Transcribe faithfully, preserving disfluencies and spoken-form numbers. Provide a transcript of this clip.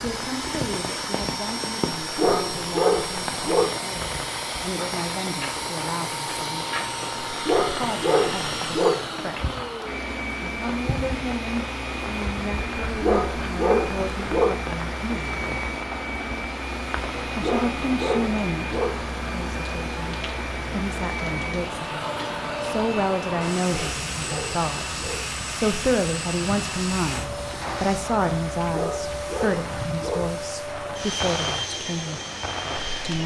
He had come to believe that she had one evening spent in the mountains and it was my vengeance to allow him to leave her. Hardly ever to the word fresh. On the other hand, I naturally told you what I knew. I should have finished in a moment, Elsa told him, when he sat down to wait for her. So well did I know him as I thought. So thoroughly had he once been mine, that I saw it in his eyes, heard it in his voice, before the words came.